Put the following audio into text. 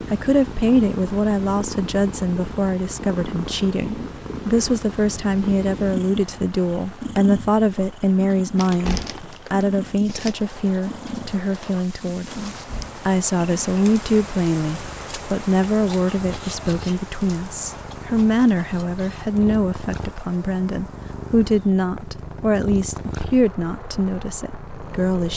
I could have paid it with what I lost to Judson before I discovered him cheating." This was the first time he had ever alluded to the duel, and the thought of it in Mary's mind added a faint touch of fear to her feeling toward him. "I saw this only too plainly, but never a word of it was spoken between us." Her manner, however, had no effect upon Brandon, who did not, or at least appeared not, to notice it. "Girlish